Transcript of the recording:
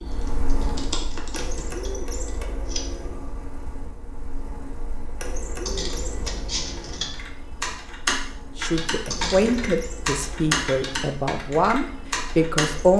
Should be acquainted with people about one, because